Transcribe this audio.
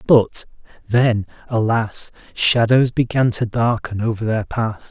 But then, alas, shadows began to darken over their path,